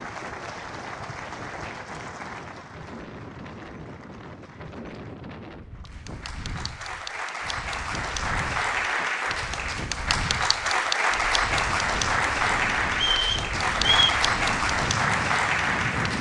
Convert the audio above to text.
(no speech)